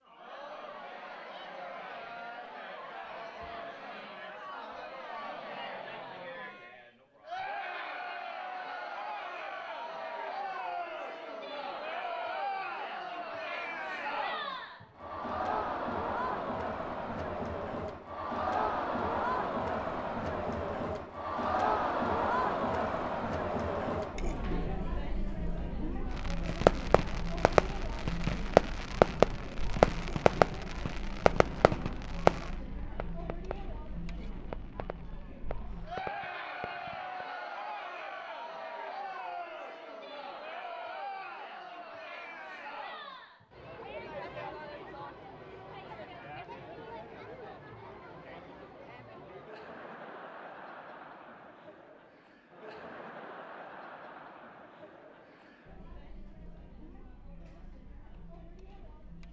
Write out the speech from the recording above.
(no speech)